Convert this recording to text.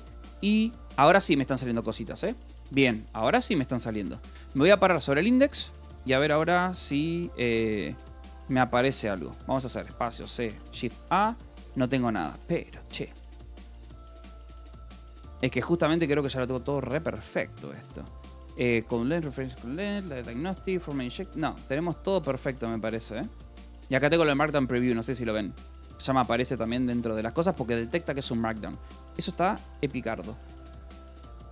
Y ahora sí me están saliendo cositas, ¿eh? Bien, ahora sí me están saliendo. Me voy a parar sobre el index y a ver ahora si me aparece algo. Vamos a hacer espacio C, Shift A. No tengo nada, pero che. Es que justamente creo que ya lo tengo todo re perfecto esto. Con lens, reference con lens, la de diagnostic, format inject. No, tenemos todo perfecto me parece, ¿eh? Y acá tengo el Markdown Preview, no sé si lo ven. Ya me aparece también dentro de las cosas porque detecta que es un Markdown. Eso está epicardo.